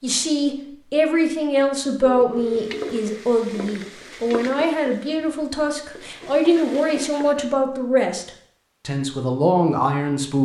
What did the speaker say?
You see, everything else about me is ugly. But when I had a beautiful tusk, I didn't worry so much about the rest. Tense with a long iron spoon